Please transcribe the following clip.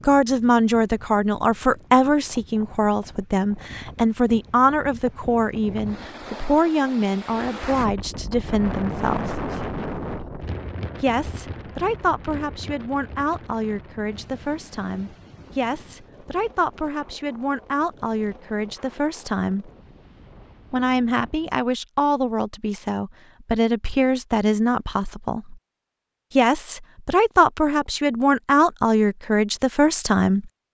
guards of Monsieur the Cardinal are forever seeking quarrels with them, and for the honor of the corps even, the poor young men are obliged to defend themselves." "Yes, but I thought perhaps you had worn out all your courage the first time." "When I am happy, I wish all the world to be so, but it appears that is not possible." "Yes, but I thought perhaps you had worn out all your courage the first time."